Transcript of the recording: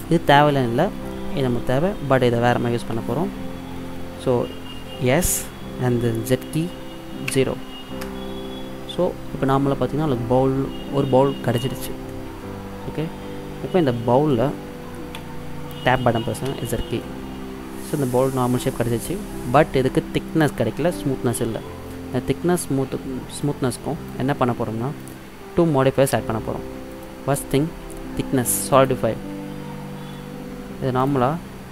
இது தேவையில்லைன்னு இல்லை, இது நமக்கு தேவை, பட் இதை வேறு மாதிரி யூஸ் பண்ண போகிறோம். So yes and then jet key 0. So இப்போ நார்மலாக பார்த்திங்கன்னா உங்களுக்கு ஒரு பவுல் கிடச்சிடுச்சு. ஓகே, இப்போ இந்த பவுலில் tape button press Z key. So இந்த பவுல் நார்மல் ஷேப் கிடச்சிச்சு, பட் இதுக்கு திக்னஸ் கிடைக்கல, ஸ்மூத்னஸ் இல்லை. இந்த திக்னஸ் ஸ்மூத்னஸ்க்கும் என்ன பண்ண போகிறோம்னா 2 modifiers ஆட் பண்ண போகிறோம். First thing thickness solidify. இது நார்மலாக